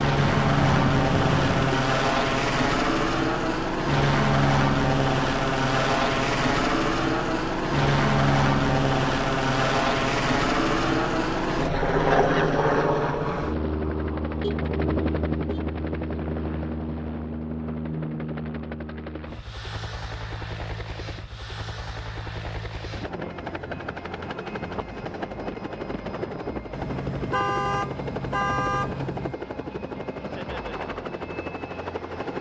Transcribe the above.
(no speech)